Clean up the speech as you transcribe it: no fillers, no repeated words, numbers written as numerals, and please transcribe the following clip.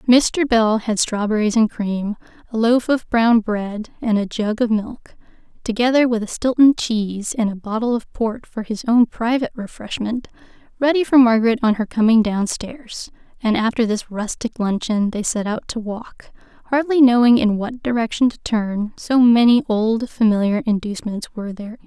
Mr. Bell had strawberries and cream, a loaf of brown bread, and a jug of milk, together with a Stilton cheese and a bottle of port for his own private refreshment, ready for Margaret on her coming downstairs. And after this rustic luncheon they set out to walk, hardly knowing in what direction to turn, so many old familiar inducements were there